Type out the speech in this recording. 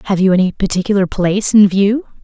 Have you any particular place in view?